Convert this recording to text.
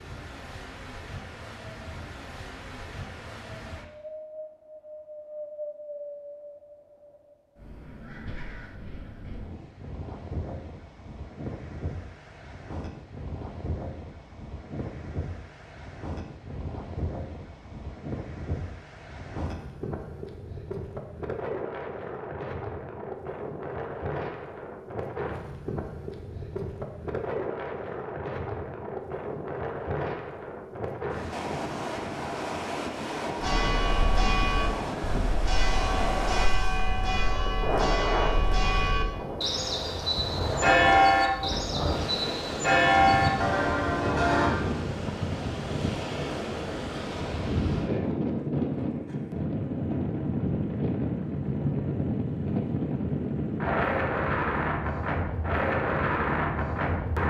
(no speech)